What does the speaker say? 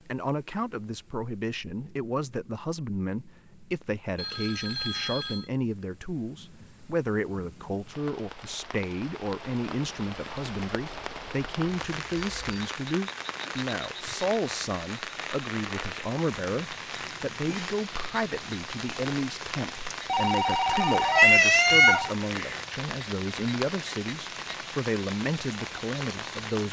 And on account of this prohibition it was that the husbandmen, if they had occasion to sharpen any of their tools, whether it were the coulter or the spade or any instrument of husbandry, they came to the Philistines to do. Now Saul's son agreed with his armor-bearer that they would go privately to the enemy's camp, and make a tumult and a disturbance among them, as those in the other cities, for they lamented the calamity of those